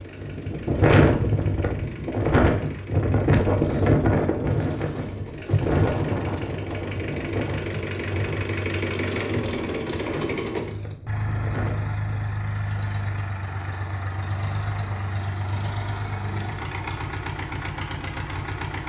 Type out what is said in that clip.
(no speech)